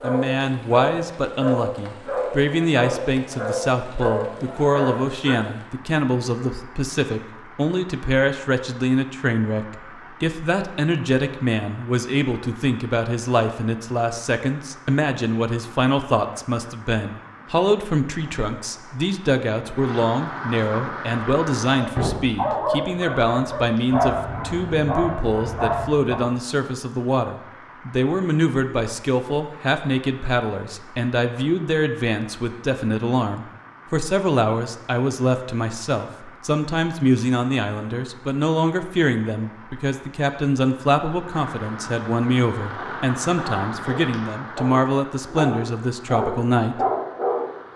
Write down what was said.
A man wise but unlucky, braving the ice banks of the South Pole, the coral of Oceania, the cannibals of the Pacific, only to perish wretchedly in a train wreck. If that energetic man was able to think about his life in its last seconds, imagine what his final thoughts must have been. Hollowed from tree trunks, these dugouts were long, narrow, and well designed for speed, keeping their balance by means of 2 bamboo poles that floated on the surface of the water. They were maneuvered by skillful, half-naked paddlers, and I viewed their advance with definite alarm. For several hours I was left to myself, sometimes musing on the islanders, but no longer fearing them, because the captain's unflappable confidence had won me over, and sometimes forgetting them to marvel at the splendors of this tropical night.